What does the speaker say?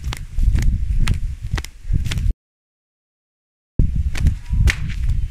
(no speech)